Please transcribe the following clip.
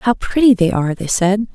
"How pretty they are," they said.